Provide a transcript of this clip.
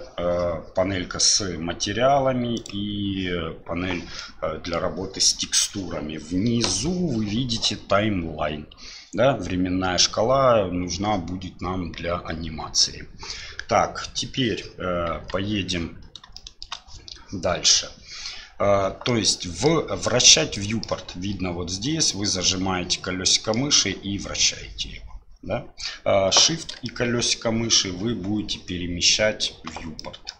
панелька с материалами и панель для работы с текстурами. Внизу вы видите таймлайн. Да, временная шкала нужна будет нам для анимации. Так, теперь поедем дальше. То есть вращать viewport видно вот здесь. Вы зажимаете колесико мыши и вращаете его. Да? Shift и колесико мыши вы будете перемещать viewport.